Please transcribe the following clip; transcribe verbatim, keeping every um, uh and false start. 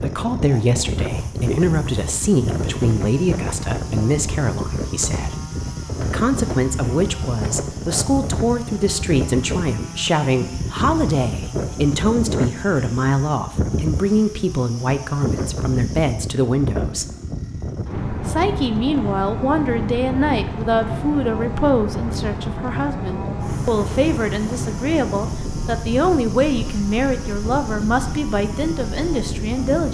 I called there yesterday and interrupted a scene between Lady Augusta and Miss Caroline, he said. The consequence of which was the school tore through the streets in triumph, shouting, "Holiday!" in tones to be heard a mile off, and bringing people in white garments from their beds to the windows. Psyche, meanwhile, wandered day and night without food or repose in search of her husband, ill-favored and disagreeable, that the only way you can merit your lover must be by dint of industry and diligence.